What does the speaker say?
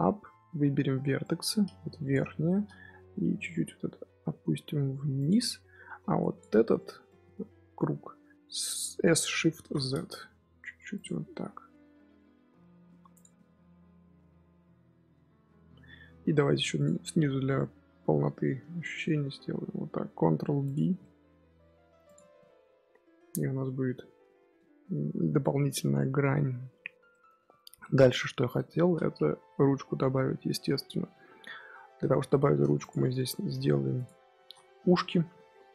Up. Выберем вертексы, вот верхние, и чуть-чуть вот это опустим вниз. А вот этот круг с S-Shift-Z. Чуть-чуть вот так. И давайте еще снизу для полноты ощущений сделаем вот так. Ctrl-B. И у нас будет дополнительная грань. Дальше, что я хотел, это ручку добавить, естественно. Для того, чтобы добавить ручку, мы здесь сделаем ушки.